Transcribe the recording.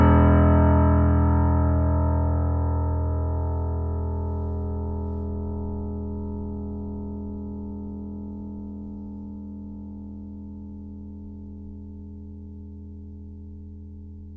(no speech)